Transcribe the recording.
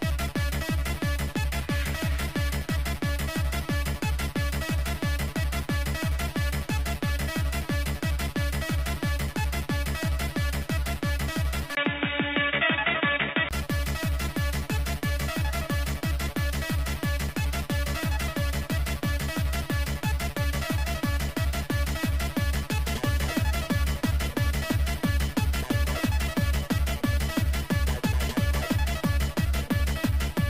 (no speech)